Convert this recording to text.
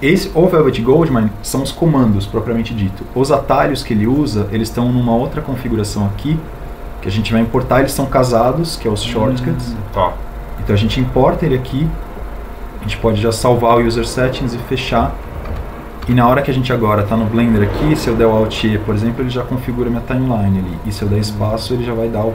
O Velvet Goldmine são os comandos, propriamente dito. Os atalhos que ele usa, eles estão numa outra configuração aqui, que a gente vai importar, eles são casados, que é os shortcuts. Tá. Então a gente importa ele aqui, a gente pode já salvar o User Settings e fechar. E na hora que a gente agora está no Blender aqui, se eu der o Alt E, por exemplo, ele já configura minha timeline ali. E se eu der espaço, ele já vai dar o